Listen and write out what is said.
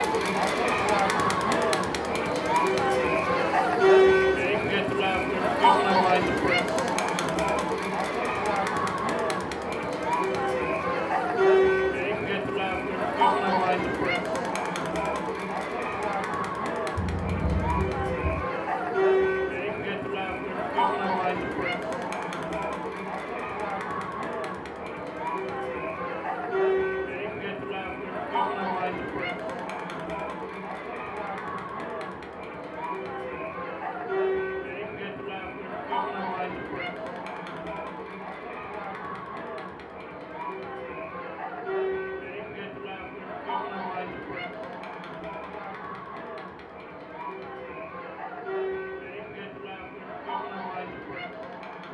(no speech)